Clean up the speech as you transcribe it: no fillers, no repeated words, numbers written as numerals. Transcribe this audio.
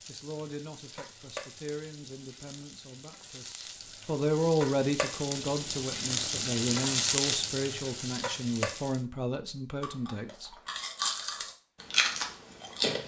This law did not affect Presbyterians, Independents or Baptists, for they were all ready to call God to witness that they renounced all spiritual connection with foreign prelates and potentates.